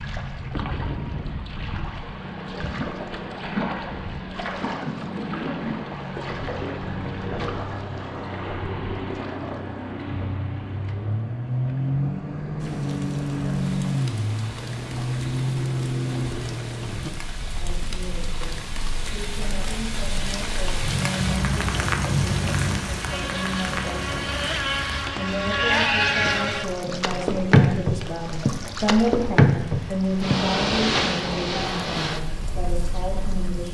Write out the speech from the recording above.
Daniel Connor, the moving